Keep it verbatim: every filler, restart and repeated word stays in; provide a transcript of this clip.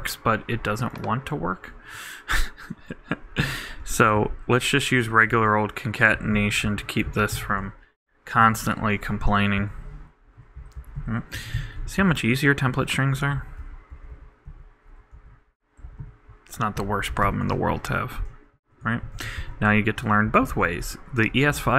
but it doesn't want to work. So let's just use regular old concatenation to keep this from constantly complaining. See how much easier template strings are? It's not the worst problem in the world to have, right? Now you get to learn both ways. The E S five